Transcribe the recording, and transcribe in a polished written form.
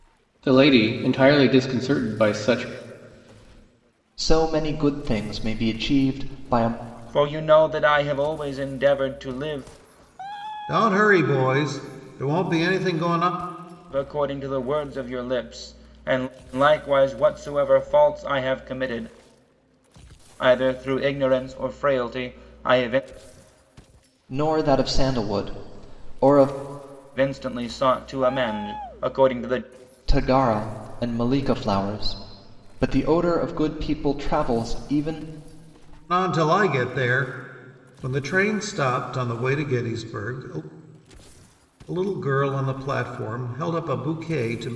The lady, entirely disconcerted by such... So many good things may be achieved by a... For you know that I have always endeavored to live... Don't hurry, boys. There won't be anything going up... according to the words of your lips, and likewise whatsoever faults I have committed, either through ignorance or frailty, I have... Nor that of Sandalwood, or of... instantly sought to amend, according to the... Tagara and Malika flowers, but the odor of good people travels even... Not until I get there. When the train stopped on the way to Gettysburg, a little girl on the platform held up a bouquet to